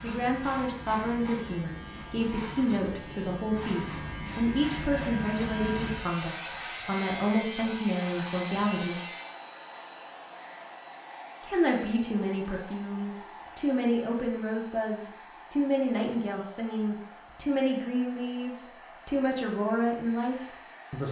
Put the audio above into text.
The grandfather summoned the king, gave the keynote to the whole feast, and each person regulated his conduct on that almost centenarian cordiality. Can there be too many perfumes, too many open rosebuds, too many nightingales singing, too many green leaves, too much aurora in life?